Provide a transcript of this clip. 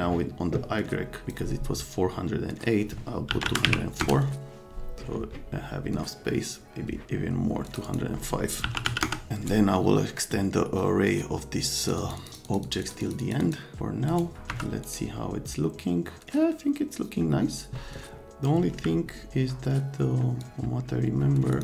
Now on the Y, because it was 408, I'll put 204. So I have enough space, maybe even more, 205. And then I will extend the array of these objects till the end. For now, let's see how it's looking. Yeah, I think it's looking nice. The only thing is that, from what I remember,